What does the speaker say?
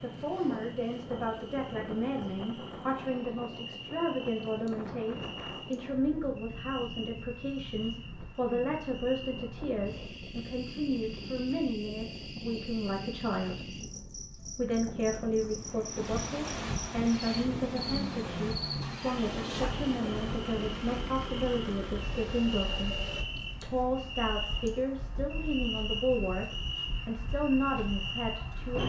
The former danced about the deck like a madman, uttering the most extravagant volumentates, intermingled with howls and deprecations, while the latter burst into tears, and continued for many minutes weeping like a child. We then carefully recorked the bottle, and by means of a handkerchief swung it in such a manner that there was no possibility of its getting broken. Tall, stout figure, still leaning on the bulwark, and still nodding his head to and